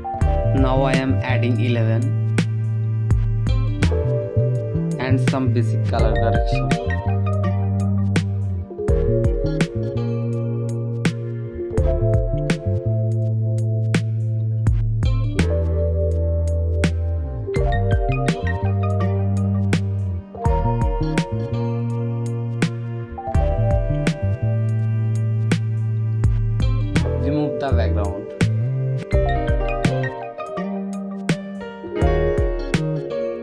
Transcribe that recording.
Now I am adding 11 and some basic color correction. Remove the background.